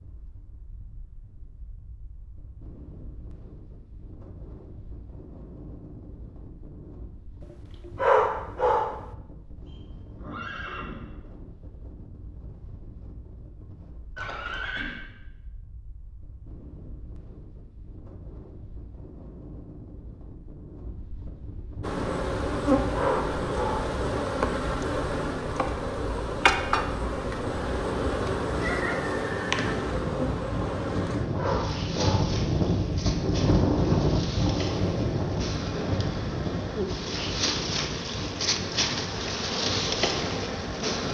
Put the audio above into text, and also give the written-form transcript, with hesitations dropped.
(no speech)